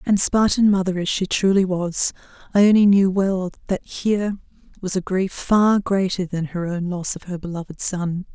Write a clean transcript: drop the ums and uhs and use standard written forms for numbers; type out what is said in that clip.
And Spartan mother as she truly was, I only knew well that here was a grief far greater than her own loss of her beloved son.